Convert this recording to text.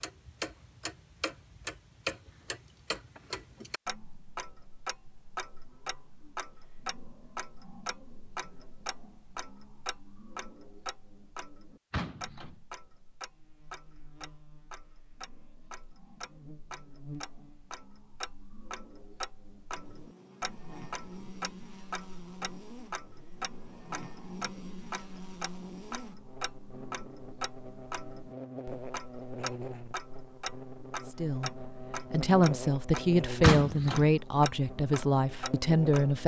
Still, and tell himself that he had failed in the great object of his life, be tender and affectionate.